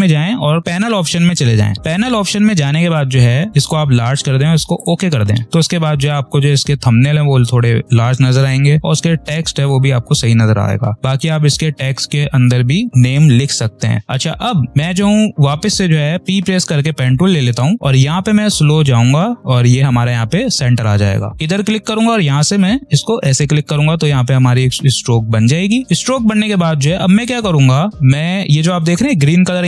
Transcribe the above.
में जाएं और पैनल ऑप्शन में चले जाएं। पैनल ऑप्शन में जाने के बाद जो है इसको आप लार्ज कर दें और इसको ओके कर दें। तो उसके बाद जो है आपको जो इसके थंबनेल है वो थोड़े लार्ज नजर आएंगे और उसके टेक्स्ट है वो भी आपको सही नजर आएगा। बाकी आप इसके टेक्स्ट के अंदर भी नेम लिख सकते हैं। अच्छा, अब मैं जो हूँ वापस से जो है P प्रेस करके पेन टूल ले लेता हूँ और यहाँ पे मैं स्लो जाऊंगा और ये हमारे यहाँ पे सेंटर आ जाएगा। इधर क्लिक करूंगा और यहाँ से मैं इसको ऐसे क्लिक करूंगा तो यहाँ पे हमारी स्ट्रोक बन जाएगी। स्ट्रोक बनने के बाद जो है अब मैं क्या करूंगा, मैं ये जो आप देख रहे हैं ग्रीन कलर